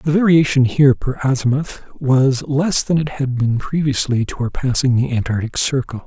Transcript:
The variation here per azimuth was less than it had been previously to our passing the Antarctic Circle.